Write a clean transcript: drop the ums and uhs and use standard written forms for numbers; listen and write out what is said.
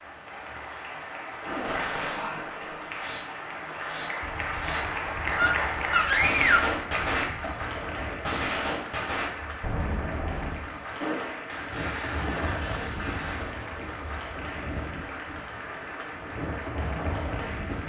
(no speech)